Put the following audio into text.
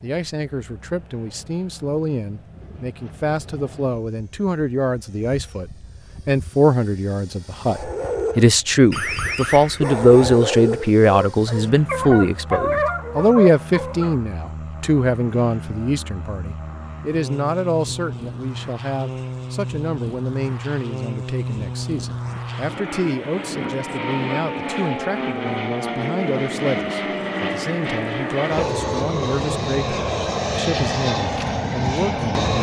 The ice anchors were tripped and we steamed slowly in, making fast to the floe within 200 yards of the ice foot and 400 yards of the hut. It is true, the falsehood of those illustrated periodicals has been fully exposed. Although we have 15 now, 2 having gone for the Eastern party, it is not at all certain that we shall have such a number when the main journey is undertaken next season. After tea, Oates suggested leaving out the 2 intractable animals behind other sledges. At the same time, he brought out the strong, nervous gray dog, shook his hand, and worked on it.